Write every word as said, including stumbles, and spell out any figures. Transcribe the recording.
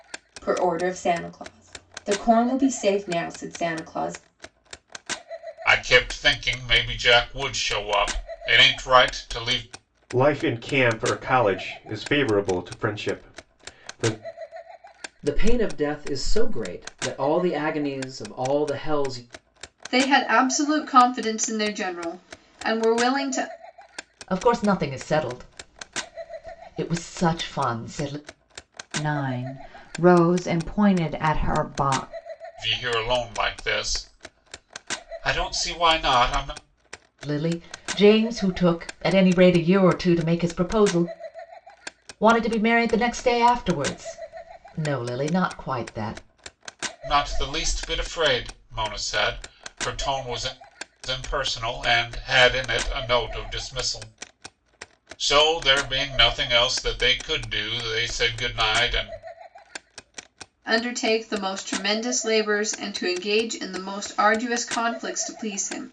per order of Santa Claus. The corn will be safe now, said Santa Claus. I kept thinking maybe Jack would show up. It ain't right to leave. Life in camp or college is favorable to friendship. The, the pain of death is so great that all the agonies of all the hells... They had absolute confidence in their general, and were willing to... Of course nothing is settled. It was such fun, said... Nine rose and pointed at her box. If you're here alone like this, I don't see why not. I'm not... Lily, James, who took at any rate a year or two to make his proposal, wanted to be married the next day afterwards. No, Lily, not quite that. Not the least bit afraid, Mona said. Her tone was impersonal and had in it a note of dismissal. So, there being nothing else that they could do, they said good night and undertake the most tremendous labors and to engage in the most arduous conflicts to please him.